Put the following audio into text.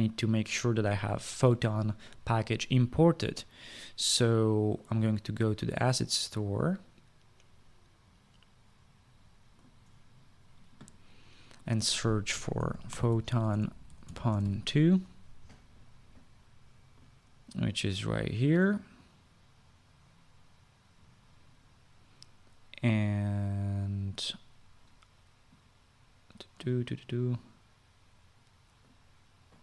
need to make sure that I have Photon package imported. So I'm going to go to the asset store and search for Photon Pon2, which is right here. And